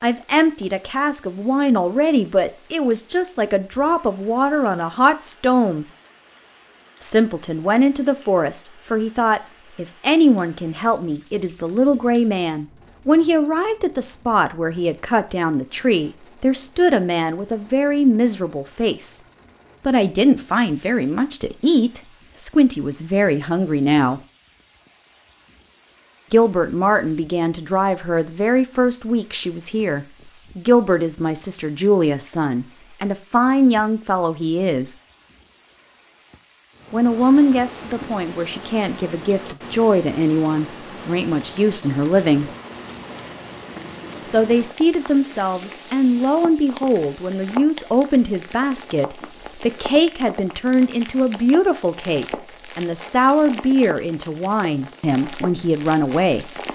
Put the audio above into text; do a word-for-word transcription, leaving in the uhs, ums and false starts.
I've emptied a cask of wine already, but it was just like a drop of water on a hot stone." Simpleton went into the forest, for he thought, "If anyone can help me, it is the little gray man." When he arrived at the spot where he had cut down the tree, there stood a man with a very miserable face. "But I didn't find very much to eat." Squinty was very hungry now. Gilbert Martin began to drive her the very first week she was here. Gilbert is my sister Julia's son, and a fine young fellow he is. When a woman gets to the point where she can't give a gift of joy to anyone, there ain't much use in her living. So they seated themselves, and lo and behold, when the youth opened his basket, the cake had been turned into a beautiful cake, and the sour beer into wine, him when he had run away.